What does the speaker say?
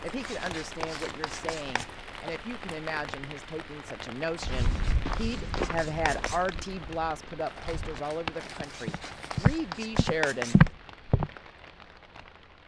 If he can understand what you're saying, and if you can imagine his taking such a notion, he'd have had R.T. Bloss put up posters all over the country. Read B. Sheridan.